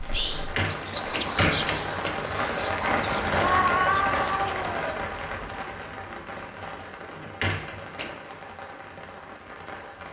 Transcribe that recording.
(no speech)